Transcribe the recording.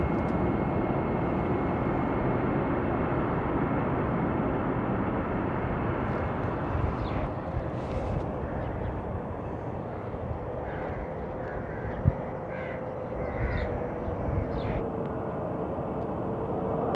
(no speech)